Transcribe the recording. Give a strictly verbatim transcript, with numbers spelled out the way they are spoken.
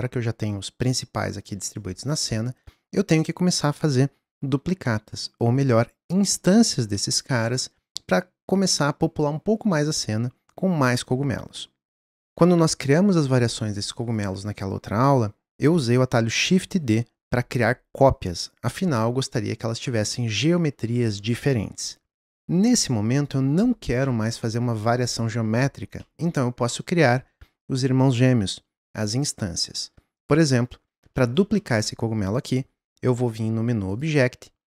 Para que eu já tenha os principais aqui distribuídos na cena, eu tenho que começar a fazer duplicatas, ou melhor, instâncias desses caras, para começar a popular um pouco mais a cena com mais cogumelos. Quando nós criamos as variações desses cogumelos naquela outra aula, eu usei o atalho Shift D para criar cópias, afinal eu gostaria que elas tivessem geometrias diferentes. Nesse momento eu não quero mais fazer uma variação geométrica, então eu posso criar os irmãos gêmeos, as instâncias. Por exemplo, para duplicar esse cogumelo aqui, eu vou vir no menu Object